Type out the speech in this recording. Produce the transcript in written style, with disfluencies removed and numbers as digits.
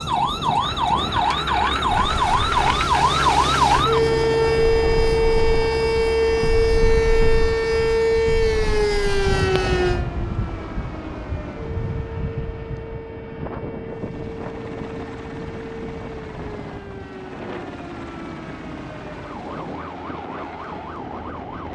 (no speech)